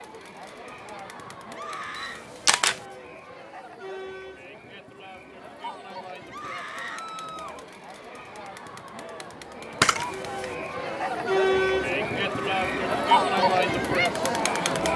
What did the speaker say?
(no speech)